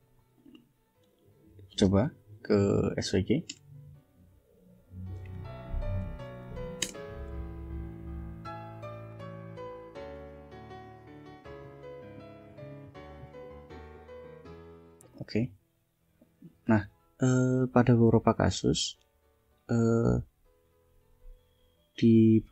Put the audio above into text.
Coba ke SVG. Oke. Nah, pada beberapa kasus di